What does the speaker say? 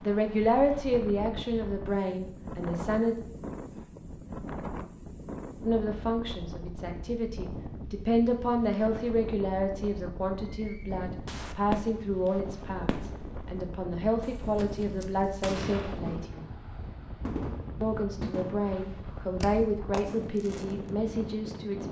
The regularity of the action of the brain and the sanity of the functions of its activity depend upon the healthy regularity of the quantity of blood passing through all its parts, and upon the healthy quality of the blood so circulating. Organs to the brain convey with great rapidity messages to its